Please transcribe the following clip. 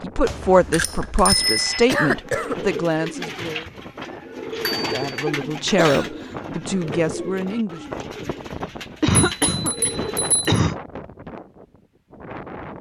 He put forth this preposterous statement with a glance as grave as that of a little cherub. The two guests were in English.